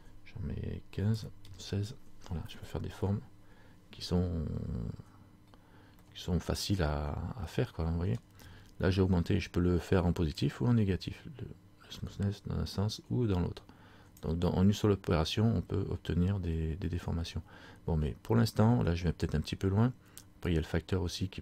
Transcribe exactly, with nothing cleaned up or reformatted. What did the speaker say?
J'en mets quinze, seize. Voilà, je peux faire des formes qui sont, qui sont faciles à, à faire, quoi, vous voyez. Là, j'ai augmenté, je peux le faire en positif ou en négatif, le, le smoothness dans un sens ou dans l'autre. Donc, dans, en une seule opération, on peut obtenir des, des déformations. Bon, mais pour l'instant, là, je vais peut-être un petit peu loin. Après, il y a le facteur aussi qui